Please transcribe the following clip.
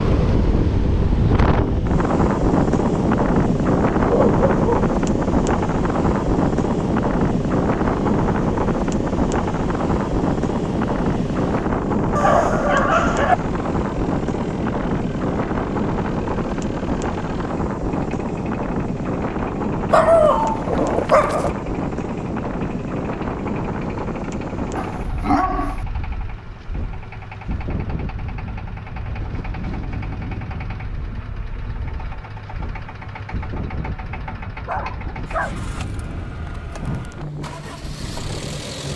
(no speech)